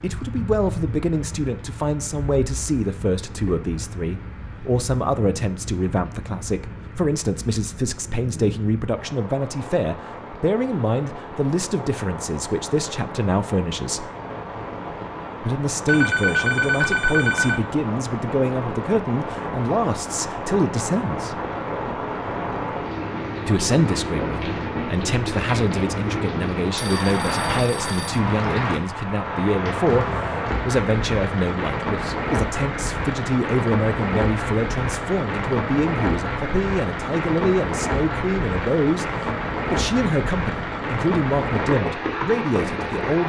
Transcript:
It would be well for the beginning student to find some way to see the first two of these three, or some other attempts to revamp the classic. For instance, Mrs. Fisk's painstaking reproduction of Vanity Fair, bearing in mind the list of differences which this chapter now furnishes. But in the stage version, the dramatic poignancy begins with the going up of the curtain and lasts till it descends. To ascend this great river, and tempt the hazards of its intricate navigation with no better pilots than the two young Indians kidnapped the year before, was a venture of no light risk. The tense, fidgety, over-American Mary Fuller transformed into a being who was a poppy and a tiger lily and a snow queen and a rose, but she and her company, including Mark McDermott, radiated the old